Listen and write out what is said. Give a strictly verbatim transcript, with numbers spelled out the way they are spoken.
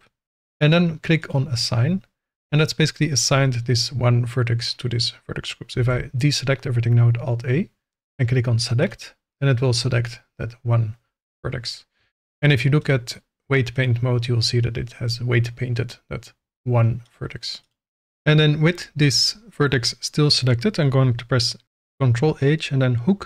and then click on assign. And that's basically assigned this one vertex to this vertex group. So if I deselect everything now with Alt A and click on select, then it will select that one vertex. And if you look at weight paint mode, you'll see that it has weight painted that one vertex. And then with this vertex still selected, I'm going to press Control H and then hook